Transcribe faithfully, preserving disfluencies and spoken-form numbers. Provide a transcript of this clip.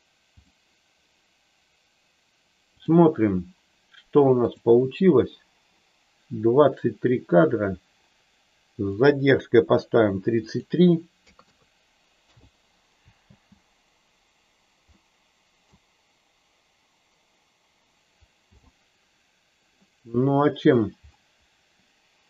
Смотрим, что у нас получилось. двадцать три кадра. С задержкой поставим тридцать три. Ну а чем